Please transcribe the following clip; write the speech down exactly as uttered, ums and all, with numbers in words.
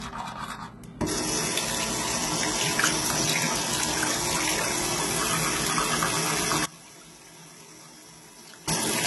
(no speech)